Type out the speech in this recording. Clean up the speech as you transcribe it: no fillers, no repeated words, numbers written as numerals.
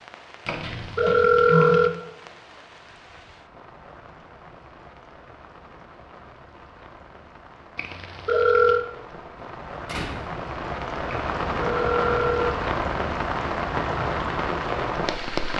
(no speech)